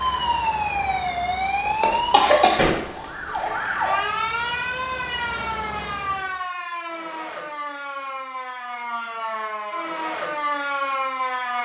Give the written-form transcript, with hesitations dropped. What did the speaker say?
(no speech)